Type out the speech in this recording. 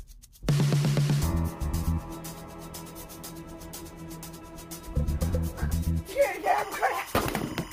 (no speech)